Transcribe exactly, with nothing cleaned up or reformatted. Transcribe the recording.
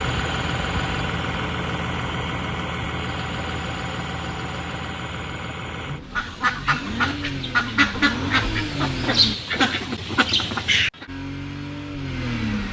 (no speech)